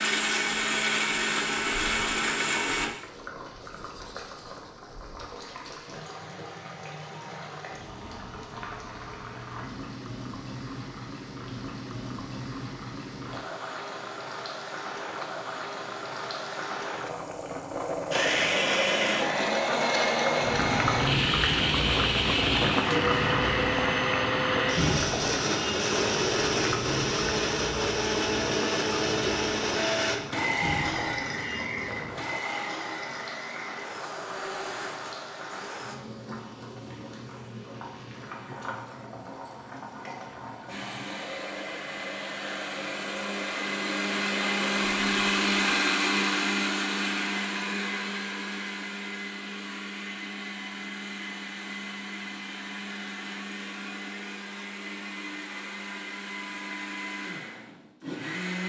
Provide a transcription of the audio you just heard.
(no speech)